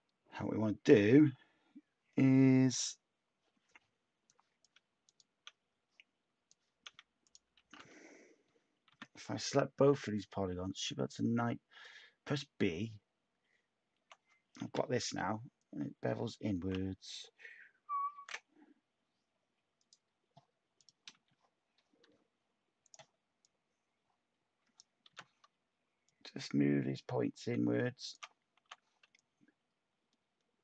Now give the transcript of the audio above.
what we want to do is if I select both of these polygons, should be able to press B. I've got this now, and it bevels inwards. Just move these points inwards.